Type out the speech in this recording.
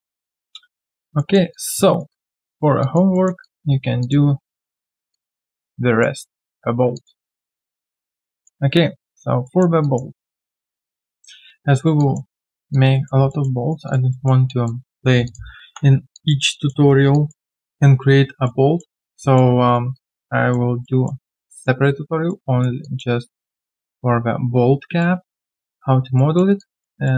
Okay, so for a homework you can do the rest above. Okay, so for the ball, as we will make a lot of balls, I don't want to play in each tutorial and create a ball, so I will do a separate tutorial only just for the bolt cap, how to model it, and